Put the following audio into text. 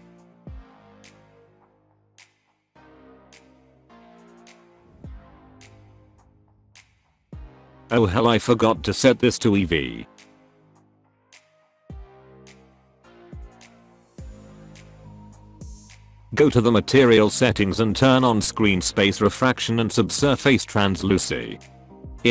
Oh hell, I forgot to set this to EV. Go to the material settings and turn on screen space refraction and subsurface translucency.